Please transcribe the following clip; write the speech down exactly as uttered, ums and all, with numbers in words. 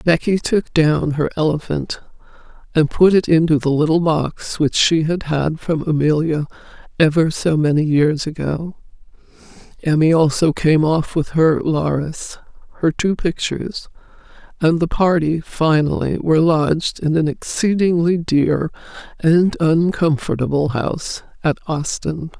Becky took down her elephant and put it into the little box which she had had from Amelia ever so many years ago. Emmy also came off with her Laris, her two pictures, and the party, finally, were lodged in an exceedingly dear and uncomfortable house at Ostend.